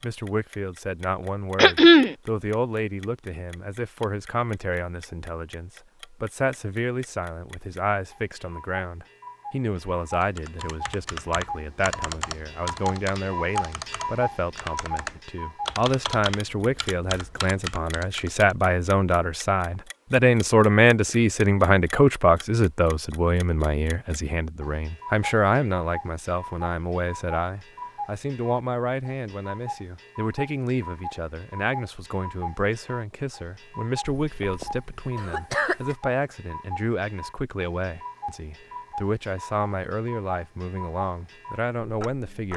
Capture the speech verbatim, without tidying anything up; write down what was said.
Mister Wickfield said not one word, though the old lady looked at him as if for his commentary on this intelligence, but sat severely silent with his eyes fixed on the ground. He knew as well as I did that it was just as likely at that time of year I was going down there whaling, but I felt complimented too. All this time Mister Wickfield had his glance upon her as she sat by his own daughter's side. "That ain't the sort of man to see sitting behind a coach box, is it though?" said William in my ear as he handed the rein. "I'm sure I am not like myself when I am away," said I. "I seem to want my right hand when I miss you." They were taking leave of each other, and Agnes was going to embrace her and kiss her, when Mister Wickfield stepped between them, as if by accident, and drew Agnes quickly away, through which I saw my earlier life moving along, that I don't know when the figure